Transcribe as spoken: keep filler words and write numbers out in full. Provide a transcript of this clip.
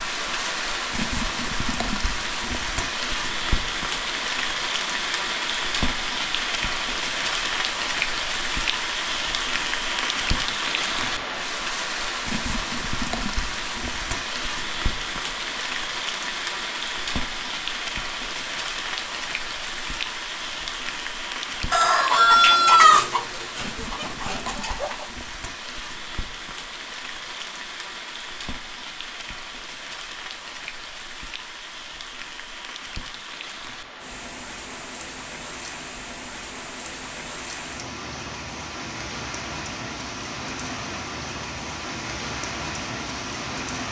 (no speech)